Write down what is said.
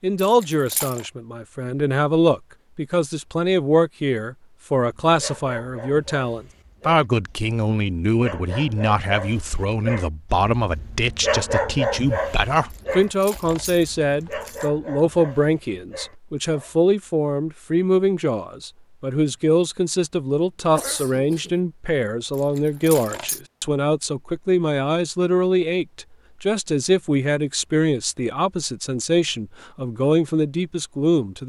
Indulge your astonishment, my friend, and have a look, because there's plenty of work here for a classifier of your talent. If our good king only knew it, would he not have you thrown into the bottom of a ditch just to teach you better? Quinto Conseil said the Lophobranchians, which have fully formed, free-moving jaws, but whose gills consist of little tufts arranged in pairs along their gill arches, went out so quickly my eyes literally ached, just as if we had experienced the opposite sensation of going from the deepest gloom to